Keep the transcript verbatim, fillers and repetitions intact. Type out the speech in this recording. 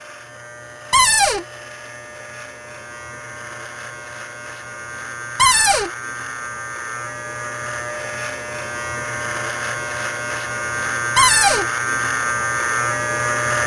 (no speech)